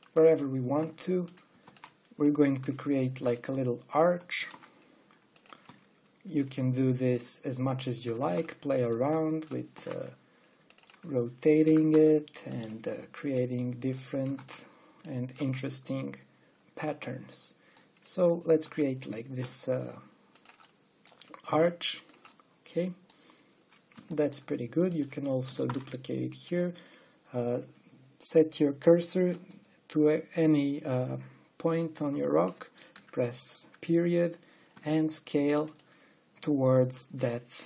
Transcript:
wherever we want to. We're going to create like a little arch. You can do this as much as you like, play around with rotating it and creating different and interesting patterns. So let's create like this arch. Okay, that's pretty good. You can also duplicate it here. Set your cursor to any point on your rock, press period and scale towards that